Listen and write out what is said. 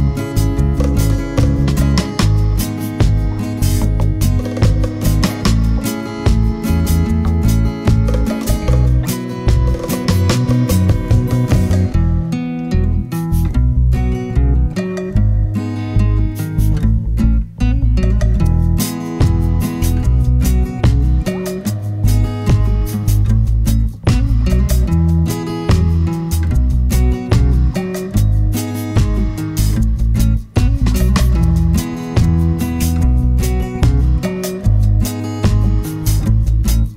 (no speech)